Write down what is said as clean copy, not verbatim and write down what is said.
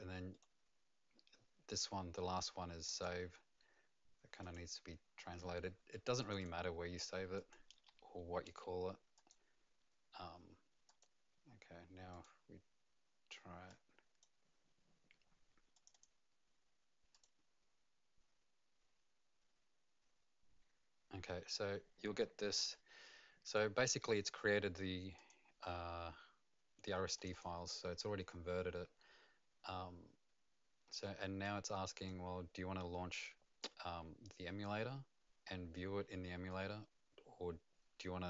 and then this one, the last one, is save. It kind of needs to be translated. It doesn't really matter where you save it or what you call it. Okay, now if we try it. Okay, so you'll get this. So basically it's created the RSD files, so it's already converted it. And now it's asking, well, do you want to launch the emulator and view it in the emulator, or do you want to